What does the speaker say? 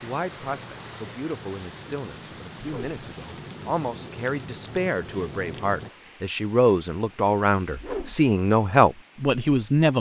wide prospect, so beautiful in its stillness but a few minutes ago, almost carried despair to her brave heart as she rose and looked all round her, seeing no help. What he was never